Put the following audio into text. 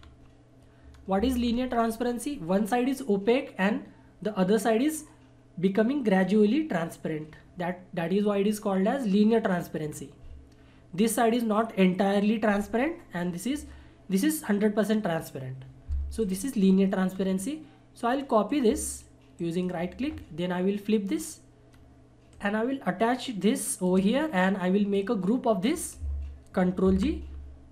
What is linear transparency? One side is opaque and the other side is becoming gradually transparent. That is why it is called as linear transparency. This side is not entirely transparent and this is 100% transparent. So this is linear transparency. So I'll copy this using right click, then I will flip this and I will attach this over here and I will make a group of this. Ctrl G,